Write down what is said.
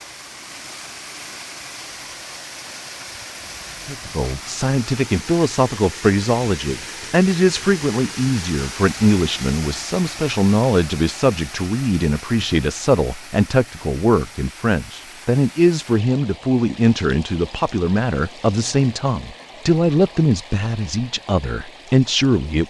Scientific and philosophical phraseology, and it is frequently easier for an Englishman with some special knowledge of his subject to read and appreciate a subtle and technical work in French than it is for him to fully enter into the popular matter of the same tongue, till I left them as bad as each other, and surely it